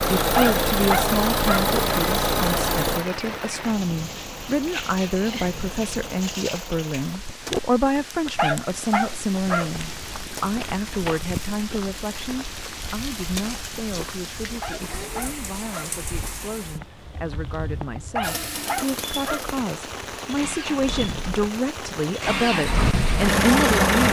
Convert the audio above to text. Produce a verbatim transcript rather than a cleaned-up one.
It proved to be a small pamphlet treatise on speculative astronomy, written either by Professor Encke of Berlin or by a Frenchman of somewhat similar name. I afterward had time for reflection. I did not fail to attribute the extreme violence of the explosion, as regarded myself, to its proper cause, my situation directly above it, and in the